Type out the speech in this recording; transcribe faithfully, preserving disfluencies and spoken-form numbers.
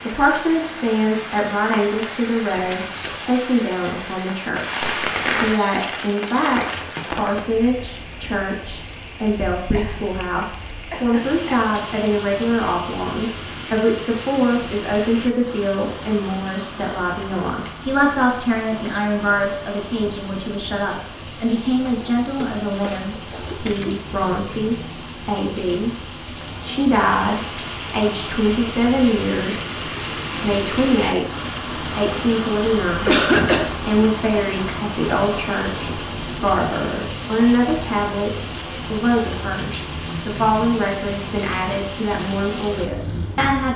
The parsonage stands at right angles to the road, facing down upon the church, so that, in fact, parsonage, church, and Belfried Schoolhouse form three sides of an irregular oblong, of which the fourth is open to the fields and moors that lie beyond. He left off tearing at the iron bars of the cage in which he was shut up, and became as gentle as a woman. He, Bronte, A B She died, aged twenty-seven years, May twenty-eighth, eighteen forty-nine, and was buried at the Old Church, Scarborough. On another tablet, below the first, the following record has been added to that mournful list.